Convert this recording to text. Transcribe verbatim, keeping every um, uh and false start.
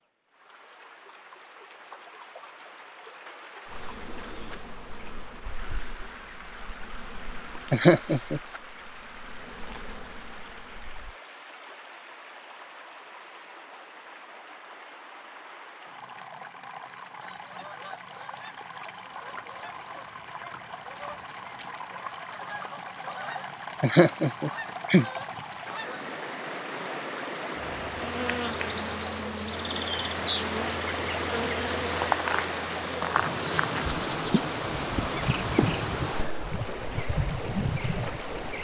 (no speech)